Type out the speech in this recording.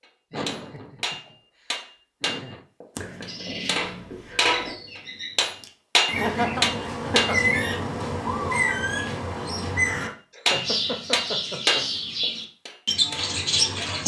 (no speech)